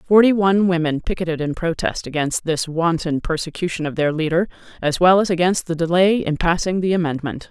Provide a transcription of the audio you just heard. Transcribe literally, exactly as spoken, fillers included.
forty-one women picketed in protest against this wanton persecution of their leader, as well as against the delay in passing the amendment.